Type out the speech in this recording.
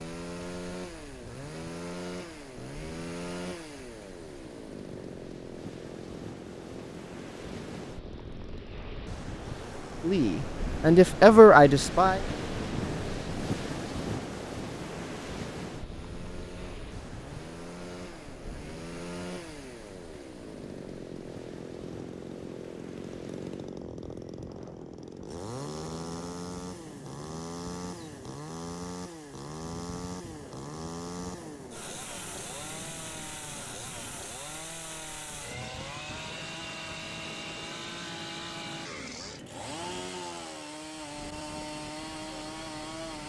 Lee, and if ever I despise...